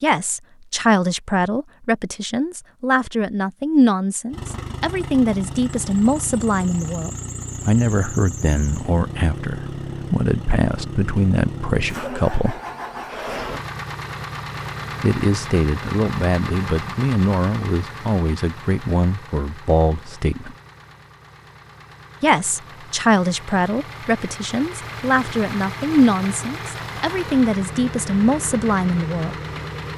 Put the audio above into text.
Yes, childish prattle, repetitions, laughter at nothing, nonsense, everything that is deepest and most sublime in the world. I never heard then or after what had passed between that precious couple. It is stated a little badly, but Leonora was always a great one for bald statement. Yes, childish prattle, repetitions, laughter at nothing, nonsense, everything that is deepest and most sublime in the world.